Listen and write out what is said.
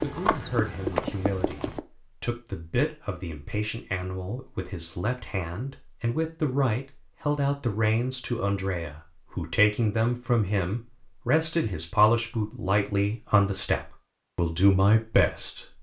The groom heard him with humility, took the bit of the impatient animal with his left hand, and with the right held out the reins to Andrea, who, taking them from him, rested his polished boot lightly on the step. "I will do my best.